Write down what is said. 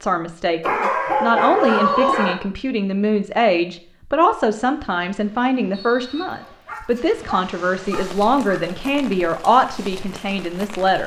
are mistaken, not only in fixing and computing the moon's age, but also sometimes in finding the first month. But this controversy is longer than can be or ought to be contained in this letter.